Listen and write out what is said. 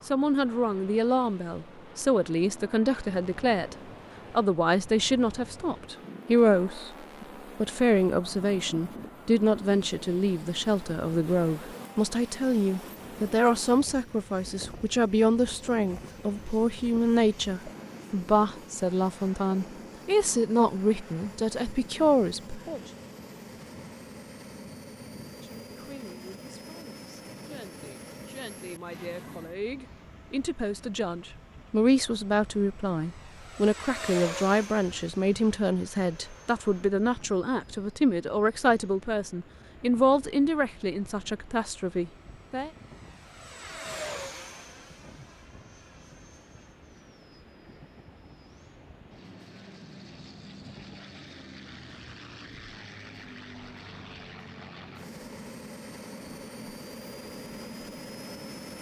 Someone had rung the alarm bell, so at least the conductor had declared. Otherwise they should not have stopped. He rose, but fearing observation, did not venture to leave the shelter of the grove. Must I tell you that there are some sacrifices which are beyond the strength of poor human nature? Bah, said La Fontaine. Is it not written that Epicurus purged with his followers? Gently, my dear colleague, interposed the judge. Maurice was about to reply, when a crackling of dry branches made him turn his head. That would be the natural act of a timid or excitable person, involved indirectly in such a catastrophe. There?